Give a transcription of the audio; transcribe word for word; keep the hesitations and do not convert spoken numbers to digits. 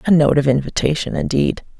A note of invitation, indeed.